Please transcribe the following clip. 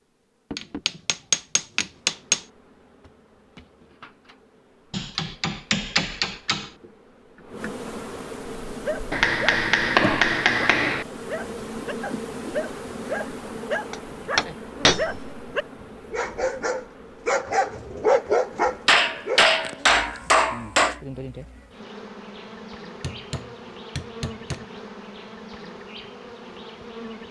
Turun.